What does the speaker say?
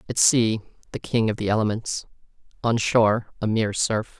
At sea, the king of the elements. On shore, a mere serf.